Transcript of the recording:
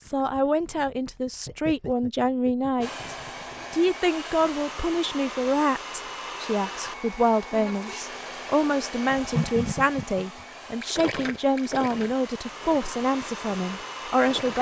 So I went out into the street one January night. "Do you think God will punish me for that?" she asked with wild vehemence, almost amounting to insanity, and shaking Jem's arm in order to force an answer from him, or else rebel.